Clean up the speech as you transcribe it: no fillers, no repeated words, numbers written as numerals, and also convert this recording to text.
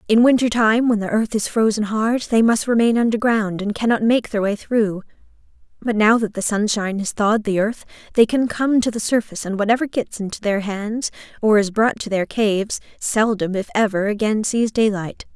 In winter-time, when the earth is frozen hard, they must remain underground and cannot make their way through. But now that the sunshine has thawed the earth, they can come to the surface, and whatever gets into their hands, or is brought to their caves, seldom, if ever, again sees daylight.